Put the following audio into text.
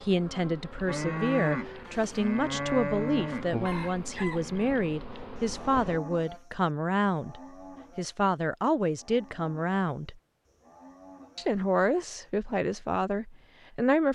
He intended to persevere, trusting much to a belief that when once he was married, his father would come round. His father always did come round. "And Horace," replied his father, "and I'm